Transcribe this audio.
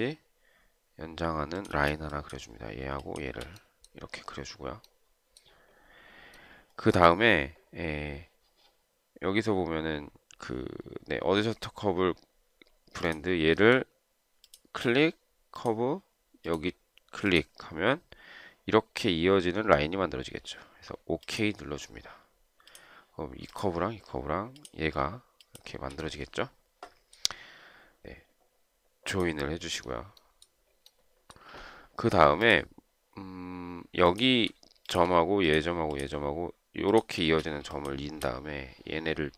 연장하는 라인 하나 그려줍니다. 얘하고 얘를 이렇게 그려주고요. 그 다음에 여기서 보면은 어드저스터 커브 브랜드 얘를 클릭, 커브, 여기 클릭하면 이렇게 이어지는 라인이 만들어지겠죠. 그래서 OK 눌러줍니다. 그럼 이 커브랑 이 커브랑 얘가 이렇게 만들어지겠죠. 네, 조인을 해주시고요. 그 다음에 여기 점하고 얘 점하고 얘 점하고 요렇게 이어지는 점을 인 다음에 얘네를